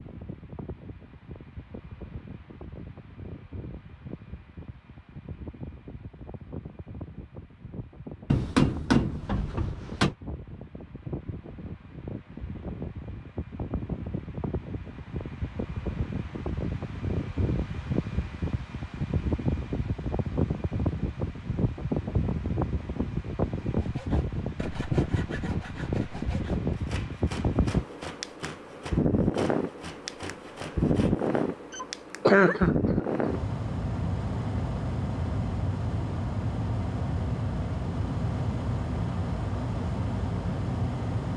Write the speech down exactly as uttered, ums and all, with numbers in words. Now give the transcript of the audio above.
(no speech)